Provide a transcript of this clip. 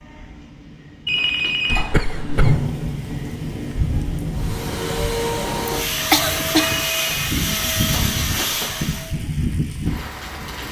(no speech)